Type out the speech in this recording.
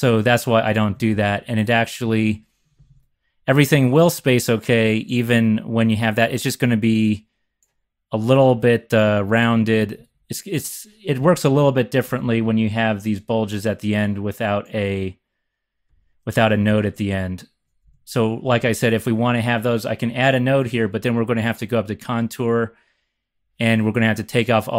So that's why I don't do that. And it actually, everything will space okay, even when you have that. It's just going to be a little bit rounded. It works a little bit differently when you have these bulges at the end without a node at the end. So like I said, if we want to have those, I can add a node here, but then we're going to have to go up to contour, and we're going to have to take off all